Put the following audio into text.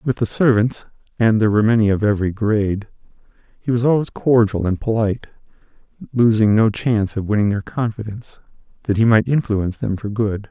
With the servants, and there were many of every grade, he was always cordial and polite, losing no chance of winning their confidence, that he might influence them for good.